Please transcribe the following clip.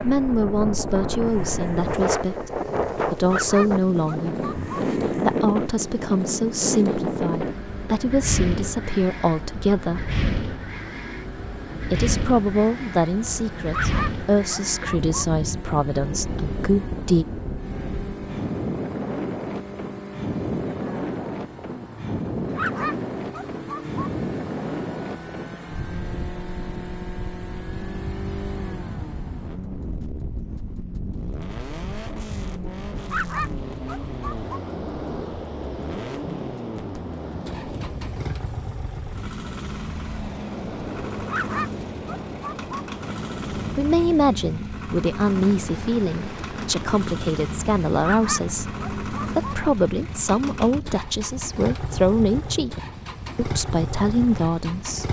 Men were once virtuosi in that respect, but also no longer. The art has become so simplified that it will soon disappear altogether. It is probable that in secret, Ursus criticized Providence a good deal. We may imagine, with the uneasy feeling which a complicated scandal arouses, that probably some old duchesses were thrown in cheap, books by Italian gardens.